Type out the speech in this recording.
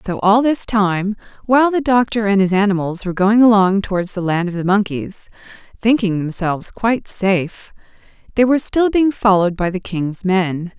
Though all this time, while the doctor and his animals were going along towards the land of the monkeys, thinking themselves quite safe, they were still being followed by the king's men,